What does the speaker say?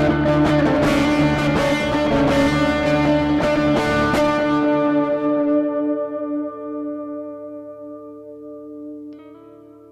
(no speech)